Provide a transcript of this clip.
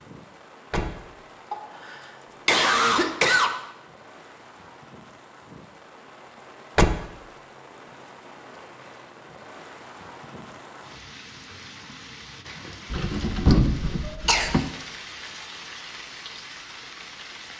(no speech)